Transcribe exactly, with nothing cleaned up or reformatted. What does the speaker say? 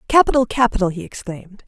Capital, capital, he exclaimed.